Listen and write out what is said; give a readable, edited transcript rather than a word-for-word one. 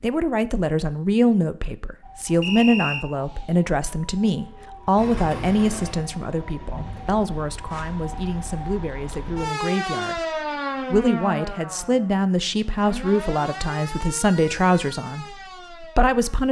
They were to write the letters on real notepaper, seal them in an envelope, and address them to me, all without any assistance from other people. Belle's worst crime was eating some blueberries that grew in the graveyard. Willie White had slid down the sheep house roof a lot of times with his Sunday trousers on. But I was punished